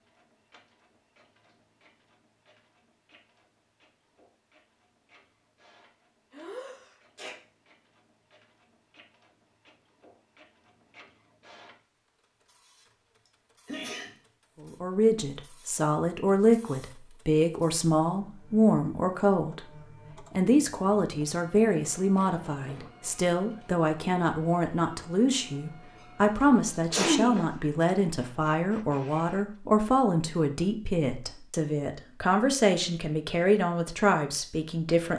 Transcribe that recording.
Or rigid, solid or liquid, big or small, warm or cold. And these qualities are variously modified. Still, though I cannot warrant not to lose you, I promise that you shall not be led into fire or water or fall into a deep pit of it. Conversation can be carried on with tribes speaking different